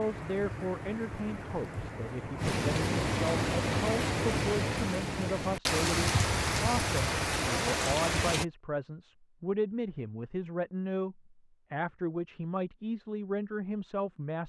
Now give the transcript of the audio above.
therefore entertained hopes that if he presented himself as close to the first commencement of hostilities, Austin, awed by his presence, would admit him with his retinue, after which he might easily render himself master